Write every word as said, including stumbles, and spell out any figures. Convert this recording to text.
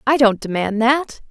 I don't demand that.